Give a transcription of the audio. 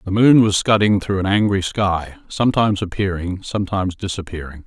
The moon was scudding through an angry sky, sometimes appearing, sometimes disappearing.